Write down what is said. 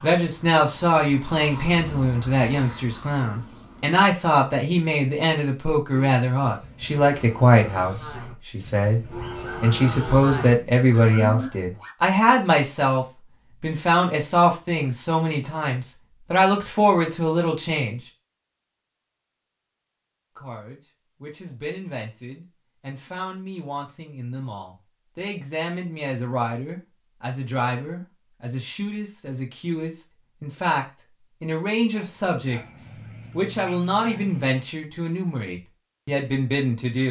I just now saw you playing Pantaloon to that youngster's clown, and I thought that he made the end of the poker rather hot. She liked a quiet house, she said, and she supposed that everybody else did. I had myself been found a soft thing so many times that I looked forward to a little change. Cards, which has been invented, and found me wanting in them all. They examined me as a rider, as a driver, as a shootist, as a cueist, in fact, in a range of subjects which I will not even venture to enumerate. He had been bidden to do.